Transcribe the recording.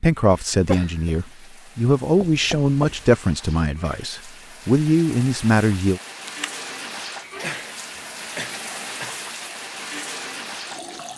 "Pencroft," said the engineer, "you have always shown much deference to my advice. Will you, in this matter, yield?"